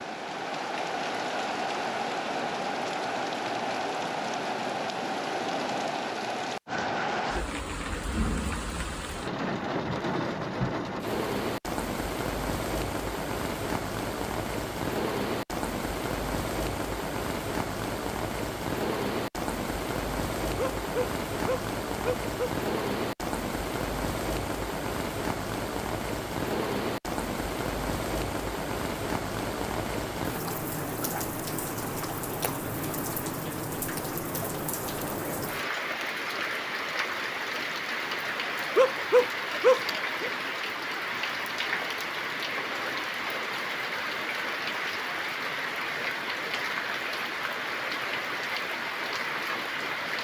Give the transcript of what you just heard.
(no speech)